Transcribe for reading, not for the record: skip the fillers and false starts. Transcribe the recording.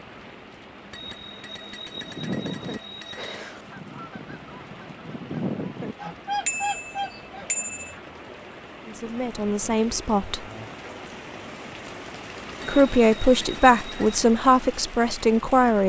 They met on the same spot. Croupier pushed it back with some half-expressed inquiry